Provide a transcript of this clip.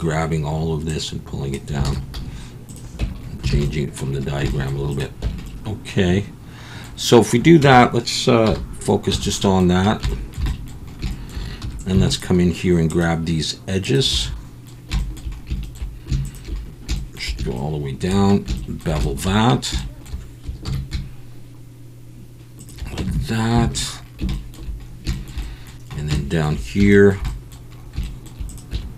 grabbing all of this and pulling it down, changing it from the diagram a little bit. Okay, so if we do that, let's focus just on that, and let's come in here and grab these edges. Just go all the way down, bevel that, like that, and then down here